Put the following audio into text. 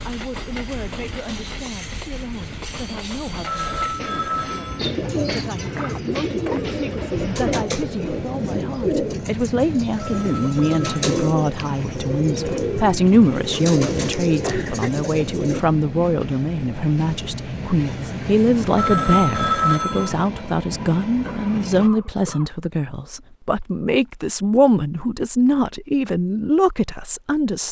I would, in a word, make her understand, she alone, that I know how to that I have just noticed your secrecy, and that I pity you with all my heart. It was late in the afternoon when we entered the broad highway to Windsor, passing numerous yeomen and tradespeople on their way to and from the royal domain of Her Majesty Queen Elizabeth. He lives like a bear, never goes out without his gun, and is only pleasant with the girls. But make this woman, who does not even look at us, understand